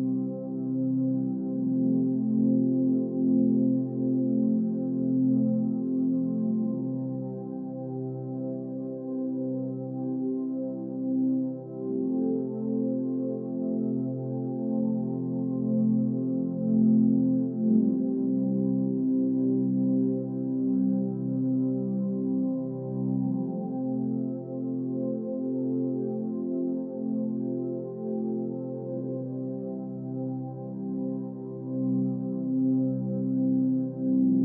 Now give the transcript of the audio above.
(no speech)